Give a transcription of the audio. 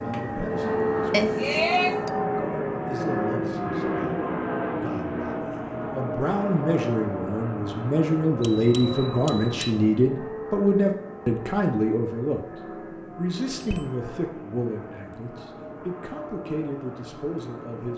This is a love story. God Valley. A brown measuring worm was measuring the lady for garments she needed but would never kindly overlooked. Resisting the thick woolen anklets, it complicated the disposal of his